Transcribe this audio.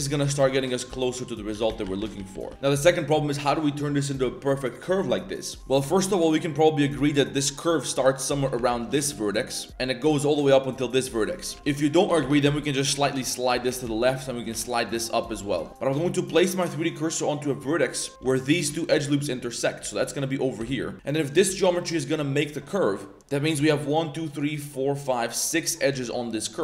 is gonna start getting us closer to the result that we're looking for. Now, the second problem is, how do we turn this into a perfect curve like this? Well, first of all, we can probably agree that this curve starts somewhere around this vertex and it goes all the way up until this vertex. If you don't agree, then we can just slightly slide this to the left and we can slide this up as well. But I'm going to place my 3D cursor onto a vertex where these two edge loops intersect. So that's going to be over here. And then if this geometry is going to make the curve, that means we have 1, 2, 3, 4, 5, 6 edges on this curve.